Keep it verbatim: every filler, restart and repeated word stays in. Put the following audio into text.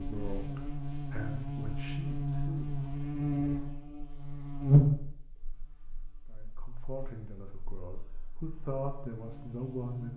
Little path with sheep by comforting the little girl, who thought there was no one with